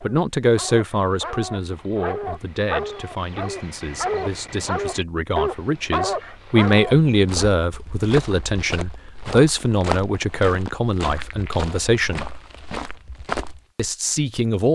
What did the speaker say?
but not to go so far as prisoners of war or the dead to find instances of this disinterested regard for riches, we may only observe with a little attention those phenomena which occur in common life and conversation. This seeking of all